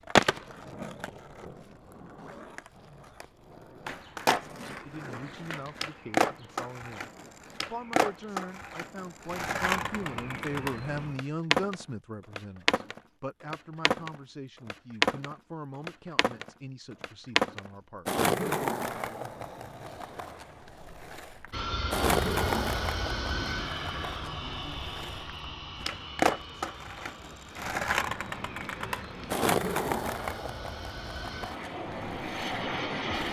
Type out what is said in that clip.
It is reaching out for the cave and following him. Upon my return, I found quite a strong feeling in favor of having the young gunsmith represented. But after my conversation with you, could not for a moment countenance any such proceedings on our part.